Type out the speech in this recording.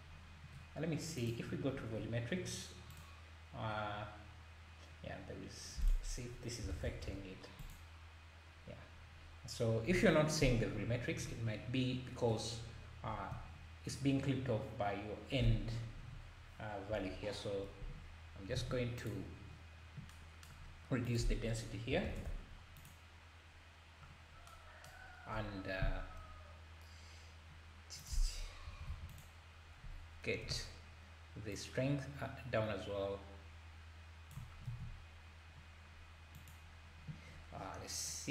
Let me see if we go to volumetrics. Yeah, there is, see if this is affecting it. Yeah, so if you're not seeing the volumetrics, it might be because it's being clipped off by your end value here. So I'm just going to reduce the density here, and get the strength down as well. Let's see.